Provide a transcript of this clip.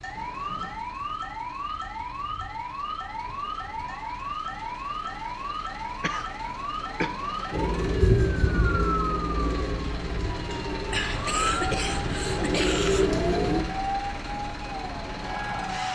(no speech)